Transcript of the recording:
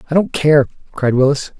I don't care, cried Willis.